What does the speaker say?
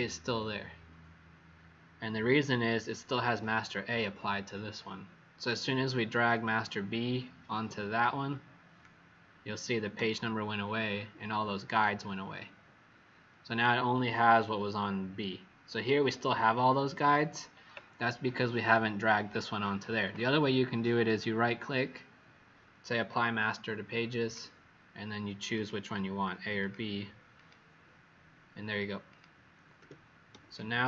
is still there. And the reason is it still has master A applied to this one. So as soon as we drag master B onto that one, you'll see the page number went away and all those guides went away. So now it only has what was on B. So here we still have all those guides. That's because we haven't dragged this one onto there. The other way you can do it is you right click, say apply master to pages, and then you choose which one you want, A or B, and there you go. So now